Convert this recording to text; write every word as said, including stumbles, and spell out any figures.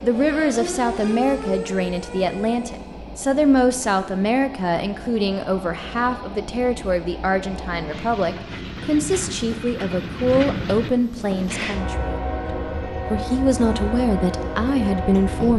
The rivers of South America drain into the Atlantic. Southernmost South America, including over half of the territory of the Argentine Republic, consists chiefly of a cool, open plains country. For he was not aware that I had been informed